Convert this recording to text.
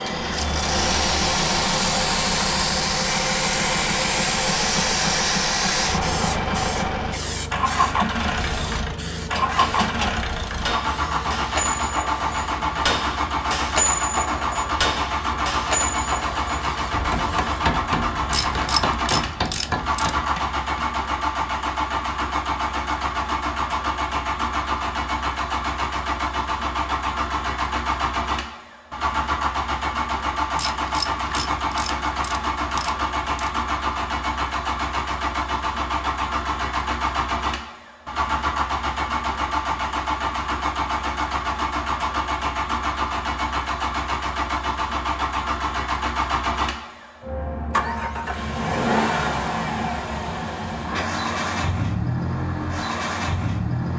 (no speech)